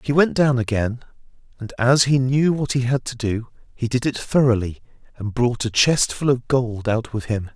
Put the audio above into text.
He went down again, and as he knew what he had to do, he did it thoroughly, and brought a chest full of gold out with him.